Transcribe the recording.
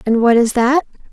And what is that?